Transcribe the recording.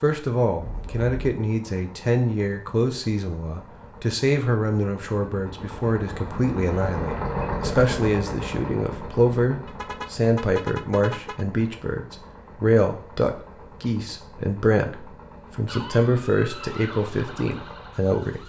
First of all, Connecticut needs a 10-year closed-season law to save her remnant of shorebirds before it is completely annihilated, especially as the shooting of plover, sandpiper, marsh, and beach birds, rail, duck, geese, and brant from September 1st to April 15th, an outrage.